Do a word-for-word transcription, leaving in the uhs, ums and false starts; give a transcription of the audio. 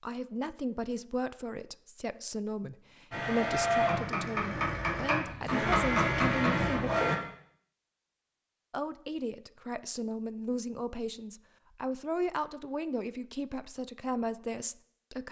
"I have nothing but his word for it," said Sir Norman, in a distracted tone, "and at present can do nothing but—" "Old idiot!" cried Sir Norman, losing all patience. "I will throw you out of the window if you keep up such a clamor as this." The